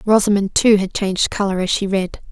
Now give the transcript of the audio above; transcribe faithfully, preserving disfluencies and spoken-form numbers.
Rosamond too had changed colour as she read.